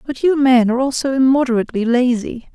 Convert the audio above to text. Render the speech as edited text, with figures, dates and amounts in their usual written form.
But you men are also immoderately lazy.